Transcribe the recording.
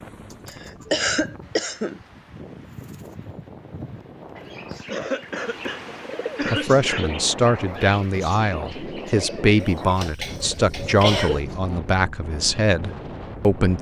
A freshman started down the aisle, his baby bonnet stuck jauntily on the back of his head. Open